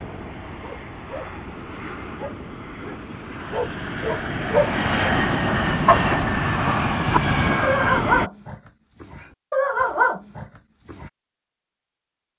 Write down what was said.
(no speech)